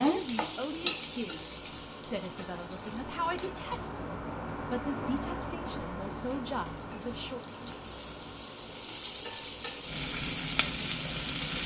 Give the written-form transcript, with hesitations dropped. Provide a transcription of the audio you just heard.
You odious kid, said Isabella, looking up, how I detest thee! But this detestation was so just as of short.